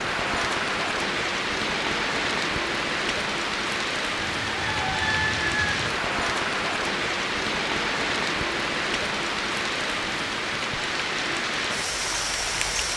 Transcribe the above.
(no speech)